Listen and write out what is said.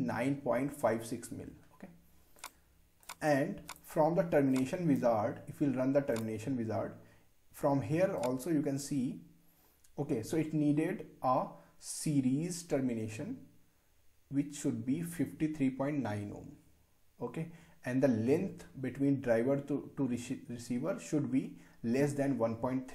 9.56 mil. Okay, and from the termination wizard, if we'll run the termination wizard, from here also you can see, okay, so it needed a series termination which should be 53.9 ohm. Okay, and the length between driver to receiver should be less than 1.3